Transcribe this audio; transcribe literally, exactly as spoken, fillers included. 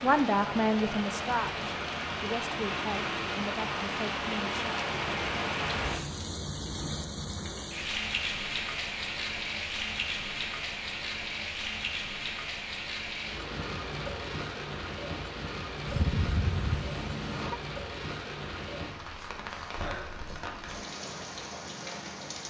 One dark man lit in the sky, the rest will fade in the back of the fake furniture.